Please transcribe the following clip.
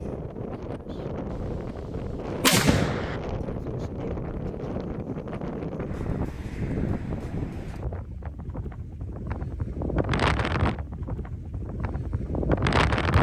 (no speech)